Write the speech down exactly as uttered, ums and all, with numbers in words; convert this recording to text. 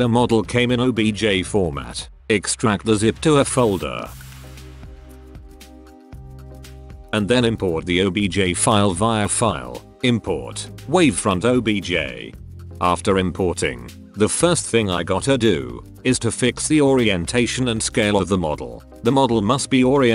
The model came in O B J format. Extract the zip to a folder. And then import the O B J file via File, Import, Wavefront O B J. After importing, the first thing I gotta do is to fix the orientation and scale of the model. The model must be oriented